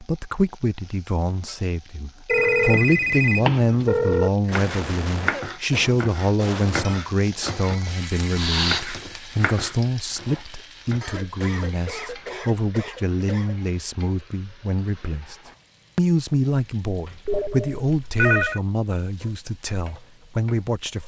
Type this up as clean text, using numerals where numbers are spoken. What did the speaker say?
But the quick-witted Yvonne saved him, for lifting one end of the long web of linen, she showed the hollow when some great stone had been removed, and Gaston slipped into the green nest, over which the linen lay smoothly when replaced. "You amuse me like a boy with the old tales your mother used to tell when we watched the